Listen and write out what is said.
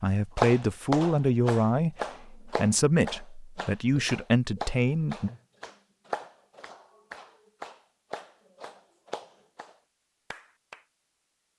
I have played the fool under your eye, and submit that you should entertain...